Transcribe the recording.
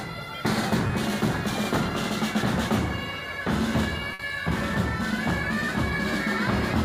(no speech)